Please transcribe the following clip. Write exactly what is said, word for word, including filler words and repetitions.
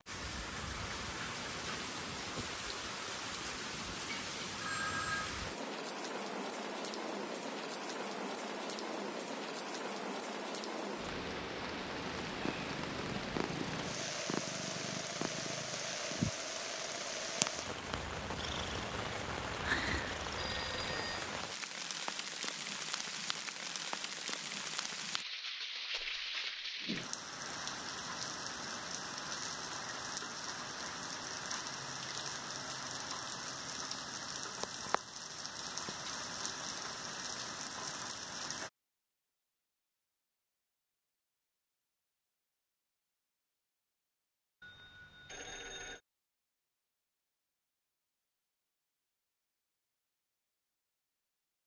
(no speech)